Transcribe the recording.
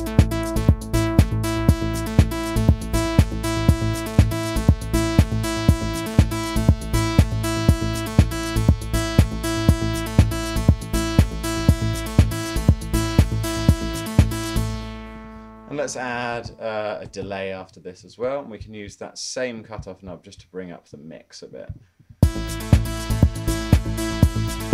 And let's add a delay after this as well. We can use that same cutoff knob just to bring up the mix a bit.